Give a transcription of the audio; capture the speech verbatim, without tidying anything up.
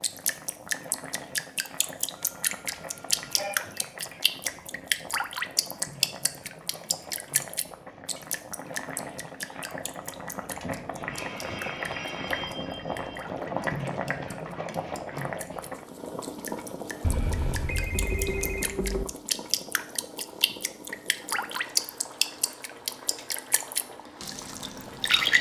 (no speech)